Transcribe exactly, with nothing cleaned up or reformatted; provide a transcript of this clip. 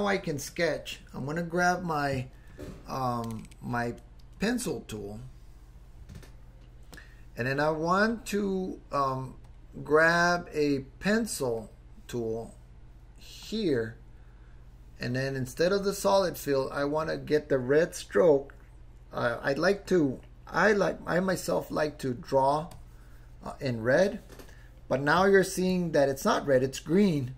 I can sketch. I'm going to grab my um, my pencil tool, and then I want to um, grab a pencil tool here, and then instead of the solid fill, I want to get the red stroke. Uh, I'd like to, I like, I myself like to draw uh, in red, but now you're seeing that it's not red, it's green.